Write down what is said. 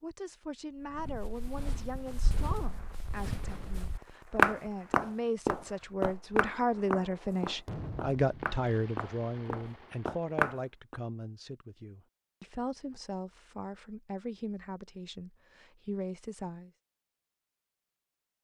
"What does fortune matter when one is young and strong?" asked Tephany. But her aunt, amazed at such words, would hardly let her finish. "I got tired of the drawing room and thought I'd like to come and sit with you." He felt himself far from every human habitation. He raised his eyes.